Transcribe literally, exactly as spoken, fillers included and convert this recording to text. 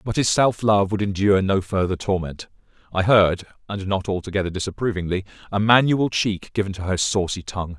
But his self-love would endure no further torment. I heard, and not altogether disapprovingly, a manual cheek given to her saucy tongue.